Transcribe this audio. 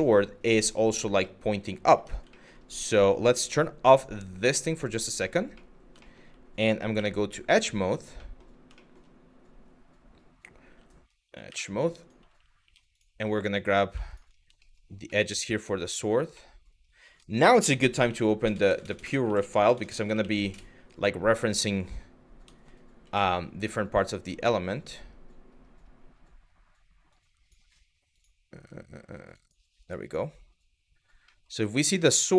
sword is also like pointing up. So let's turn off this thing for just a second. And I'm gonna go to edge mode. Edge mode. And we're gonna grab the edges here for the sword. Now it's a good time to open the PureRef file, because I'm gonna be like referencing different parts of the element. There we go. So if we see the sword